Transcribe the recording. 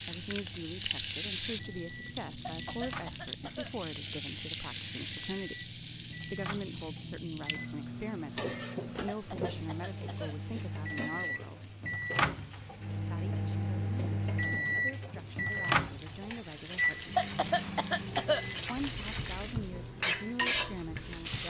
Everything is duly tested and proved to be a success by a corps of experts before it is given to the practicing fraternity. The government holds certain rights and experiments that no physician or medical school would think of having in our world. Fatty tissues are removed and other obstructions eradicated during the regular heartbeat. 1,500 years of continual experimenting on the